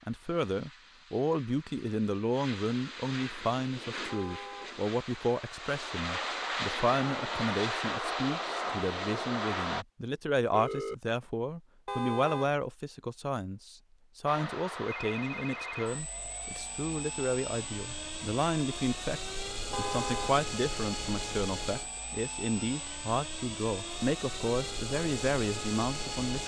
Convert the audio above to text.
And further, all beauty is in the long run only fineness of truth, or what we call expression, the final accommodation of speech to that vision within. The literary artist, therefore, will be well aware of physical science, science also attaining in its turn its true literary ideal. The line between fact and something quite different from external fact is indeed hard to draw, make of course the very various demands upon literature.